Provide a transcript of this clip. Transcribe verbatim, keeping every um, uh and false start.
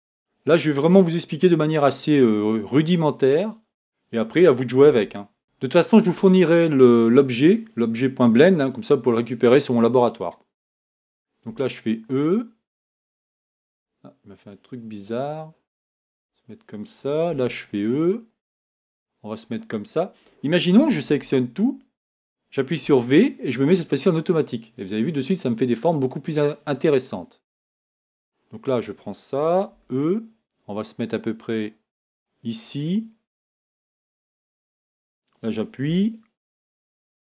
Là, je vais vraiment vous expliquer de manière assez euh, rudimentaire, et après, à vous de jouer avec. Hein. De toute façon, je vous fournirai l'objet, l'objet.blend, hein, comme ça pour le récupérer sur mon laboratoire. Donc là, je fais E. Ah, il m'a fait un truc bizarre. Se mettre comme ça. Là, je fais E. On va se mettre comme ça. Imaginons, je sélectionne tout. J'appuie sur V et je me mets cette fois-ci en automatique. Et vous avez vu, de suite, ça me fait des formes beaucoup plus intéressantes. Donc là, je prends ça, E. On va se mettre à peu près ici. Là, j'appuie.